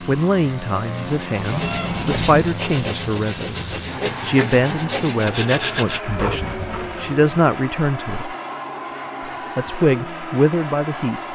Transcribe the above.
When laying time is at hand, the spider changes her residence. She abandons the web in excellent condition. She does not return to it. A twig withered by the heat